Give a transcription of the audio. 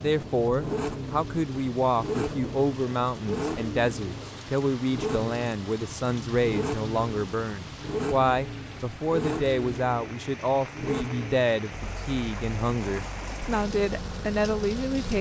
Therefore, how could we walk with you over mountains and deserts till we reached the land where the sun's rays no longer burn? Why, before the day was out we should all three be dead of fatigue and hunger." Now did Annetta leisurely pace